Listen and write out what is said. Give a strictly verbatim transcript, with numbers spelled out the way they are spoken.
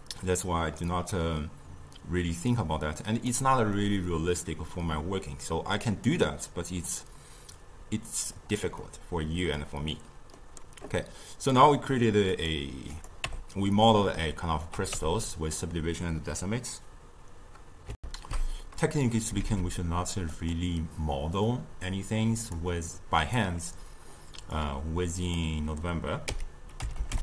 That's why I do not uh, really think about that, and it's not really realistic for my working. So I can do that, but it's it's difficult for you and for me. Okay, so now we created a, a we modeled a kind of crystals with subdivision and decimates. Technically speaking, we should not really model anything with by hands uh, within November.